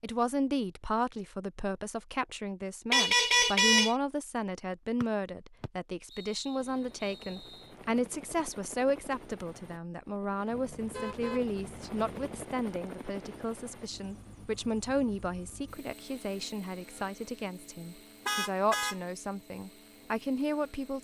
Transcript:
It was indeed partly for the purpose of capturing this man, by whom one of the Senate had been murdered, that the expedition was undertaken, and its success was so acceptable to them that Morano was instantly released, notwithstanding the political suspicion which Montoni by his secret accusation had excited against him. Because I ought to know something. I can hear what people